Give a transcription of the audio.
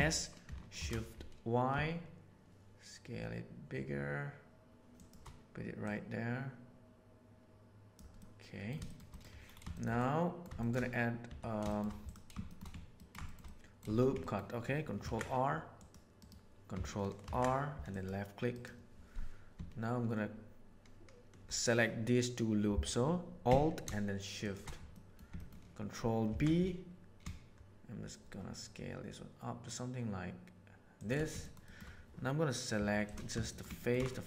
S, Shift Y, scale it bigger, put it right there. Okay, now I'm gonna add loop cut. Okay, Control R, and then left click. Now I'm gonna select these two loops, so Alt and then Shift, Control B. I'm just gonna scale this one up to something like this. And I'm gonna select just the face, the